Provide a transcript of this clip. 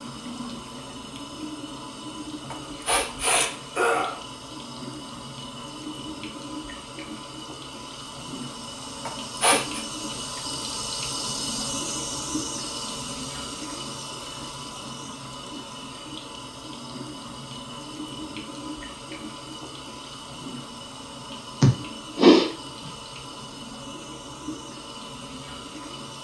(no speech)